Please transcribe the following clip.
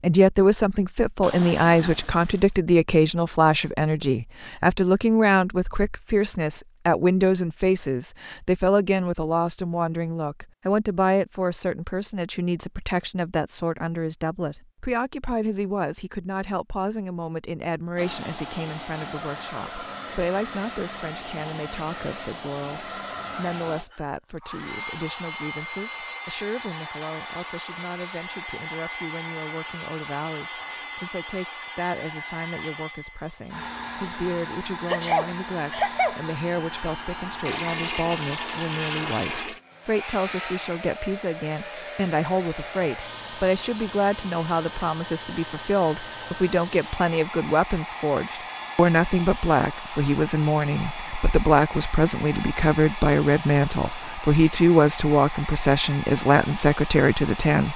and yet there was something fitful in the eyes which contradicted the occasional flash of energy. After looking round with quick fierceness at windows and faces, they fell again with a lost and wandering look. "I want to buy it for a certain personage who needs a protection of that sort under his doublet." Preoccupied as he was, he could not help pausing a moment in admiration as he came in front of the workshop. "But I like not those French cannon they talk of," said Boyle, none the less fat for 2 years. "Additional grievances?" "Assuredly, Niccolo, else I should not have ventured to interrupt you when you are working out of hours, since I take that as a sign that your work is pressing." His beard, which had grown long in neglect, and the hair which fell thick and straight round his baldness, were nearly white. "Freight tells us we shall get Pisa again, and I hold with the freight. But I should be glad to know how the promise is to be fulfilled if we don't get plenty of good weapons forged." He wore nothing but black, for he was in mourning, but the black was presently to be covered by a red mantle, for he too was to walk in procession as Latin secretary to the Ten.